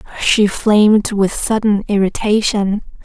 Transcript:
She flamed with sudden irritation.